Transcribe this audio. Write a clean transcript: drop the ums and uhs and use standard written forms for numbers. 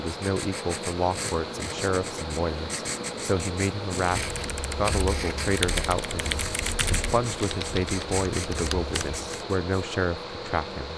was no equal for law courts and sheriffs and lawyers, so he made him a raft, got a local trader to outfit him, and plunged with his baby boy into the wilderness, where no sheriff could track him.